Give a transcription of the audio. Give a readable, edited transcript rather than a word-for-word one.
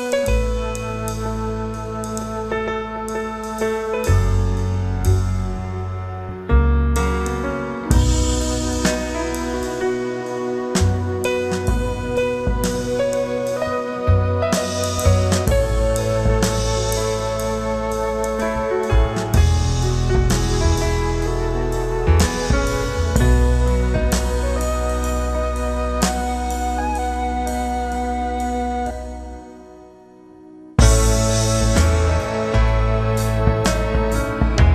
(no speech)